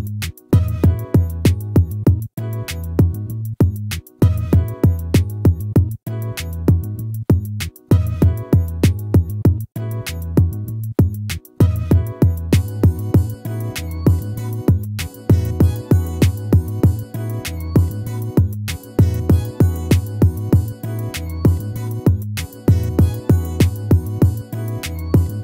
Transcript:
(no speech)